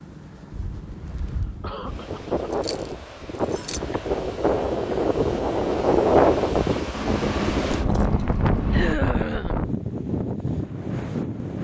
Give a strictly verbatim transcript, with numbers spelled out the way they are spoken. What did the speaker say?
(no speech)